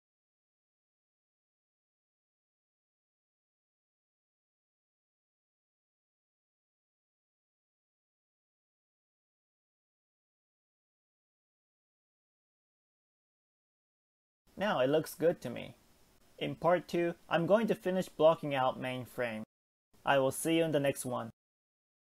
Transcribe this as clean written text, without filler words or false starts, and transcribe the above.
Now it looks good to me. In part 2, I'm going to finish blocking out mainframe. I will see you in the next one.